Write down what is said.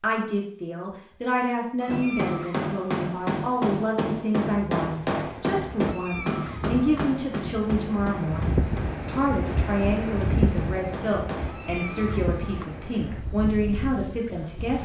I did feel that I'd ask nothing better than to go and buy all the lovely things I wanted, just for one, and give them to the children tomorrow morning. Part of a triangular piece of red silk and a circular piece of pink, wondering how to fit them together.